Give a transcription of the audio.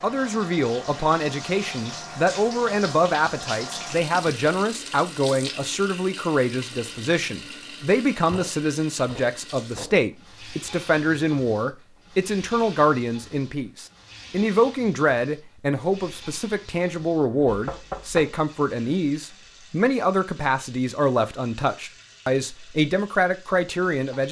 Others reveal, upon education, that over and above appetites, they have a generous, outgoing, assertively courageous disposition. They become the citizen subjects of the state, its defenders in war, its internal guardians in peace. In evoking dread and hope of specific tangible reward, say comfort and ease, many other capacities are left untouched. As a democratic criterion of education